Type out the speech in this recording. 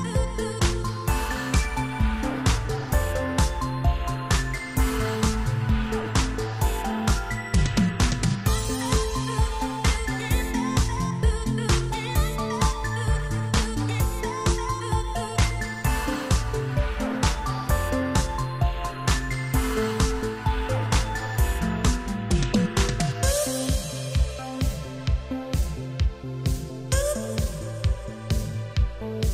(no speech)